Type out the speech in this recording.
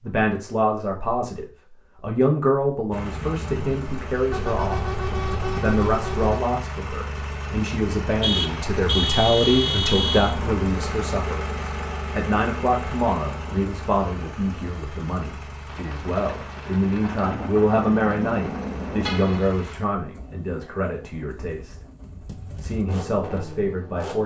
The bandit's logs are positive. A young girl belongs first to him who carries her off. Then the rest draw lots for her, and she is abandoned to their brutality until death relieves her sufferings. At 9 o'clock tomorrow, Rita's father will be here with the money. He is well. In the meantime, we will have a merry night. This young girl is charming and does credit to your taste. Seeing himself thus favored by fortune,